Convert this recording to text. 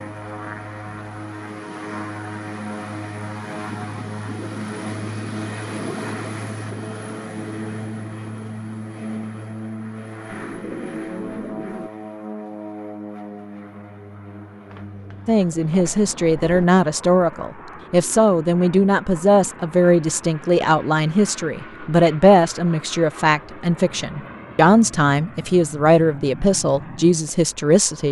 Things in his history that are not historical. If so, then we do not possess a very distinctly outlined history, but at best a mixture of fact and fiction. John's time, if he is the writer of the epistle, Jesus' historicity